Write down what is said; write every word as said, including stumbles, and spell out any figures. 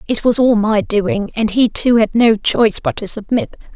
It was all my doing, and he too had no choice but to submit.